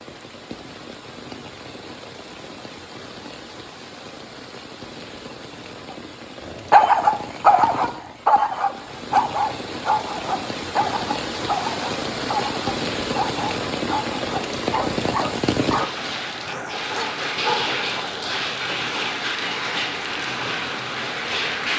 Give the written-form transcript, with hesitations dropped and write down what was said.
(no speech)